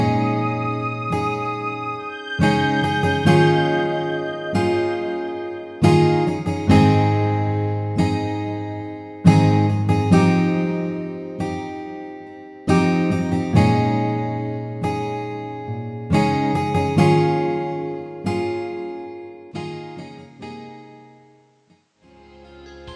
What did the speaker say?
(no speech)